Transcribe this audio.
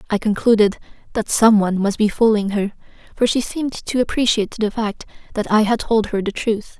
I concluded that someone must be fooling her, for she seemed to appreciate the fact that I had told her the truth.